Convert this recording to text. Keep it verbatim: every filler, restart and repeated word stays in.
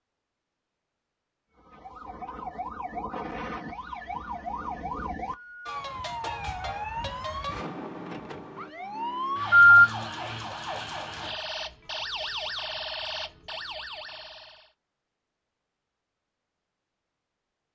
(no speech)